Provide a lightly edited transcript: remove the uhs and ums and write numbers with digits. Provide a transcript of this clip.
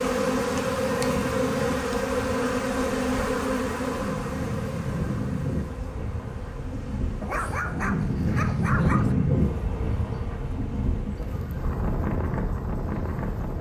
(no speech)